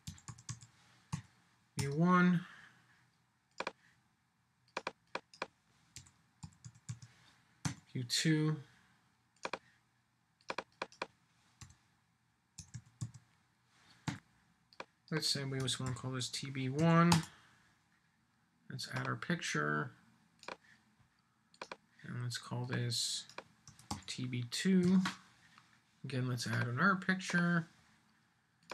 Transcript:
mu1 mu2 let's say we just want to call this TB1. Let's add our picture. And let's call this TB2. Again, let's add another picture.